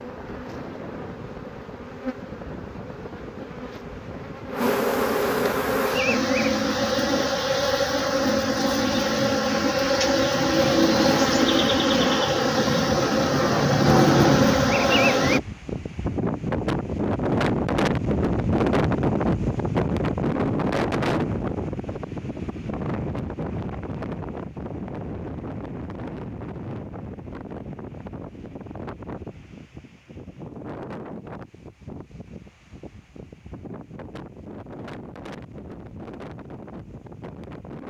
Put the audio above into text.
(no speech)